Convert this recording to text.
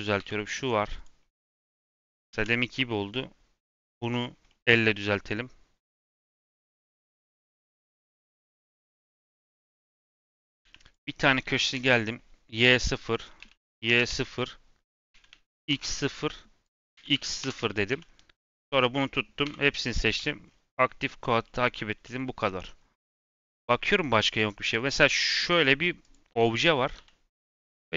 düzeltiyorum. Şu var. Mesela demek gibi oldu. Bunu elle düzeltelim. Bir tane köşesi geldim. Y0, Y0, X0, X0 dedim. Sonra bunu tuttum. Hepsini seçtim. Aktif kod takip et dedim. Bu kadar. Bakıyorum başka yok bir şey. Mesela şöyle bir obje var.